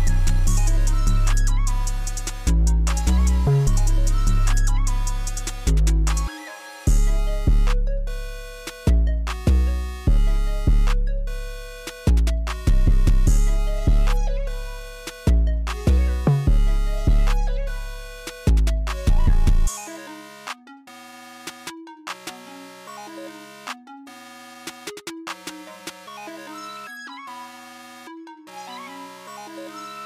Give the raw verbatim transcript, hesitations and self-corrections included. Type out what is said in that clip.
(no speech)